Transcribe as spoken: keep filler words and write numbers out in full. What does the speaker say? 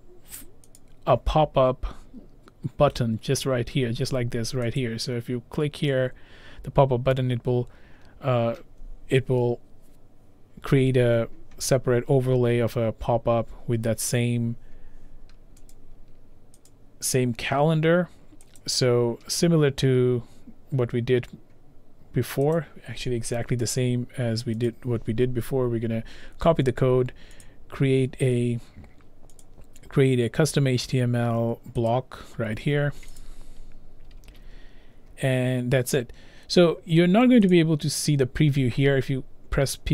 a pop-up button just right here, just like this right here. So if you click here, the pop-up button, it will uh, it will create a separate overlay of a pop-up with that same same calendar. So similar to what we did before, actually exactly the same as we did what we did before. We're gonna copy the code, create a create a custom H T M L block right here, and that's it. So you're not going to be able to see the preview here. If you press P